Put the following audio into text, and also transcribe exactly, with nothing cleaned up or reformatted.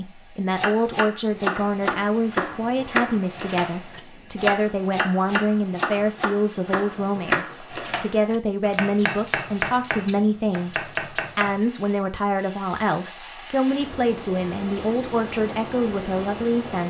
In that old orchard they garnered hours of quiet happiness together. Together they went wandering in the fair fields of old romance. Together they read many books and talked of many things. And, when they were tired of all else, Filmini played to him and the old orchard echoed with her lovely fancies.